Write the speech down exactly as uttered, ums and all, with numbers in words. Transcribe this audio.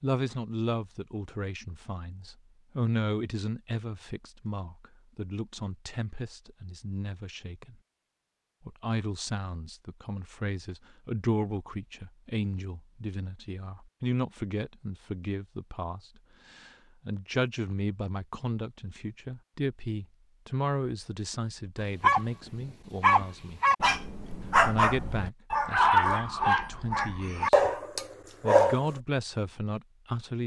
Love is not love that alteration finds. Oh no, it is an ever-fixed mark that looks on tempest and is never shaken. What idle sounds the common phrases, adorable creature, angel, divinity are. Can you not forget and forgive the past, and judge of me by my conduct in future? Dear P, tomorrow is the decisive day that makes me or mars me. When I get back, that shall last me twenty years. May God bless her for not utterly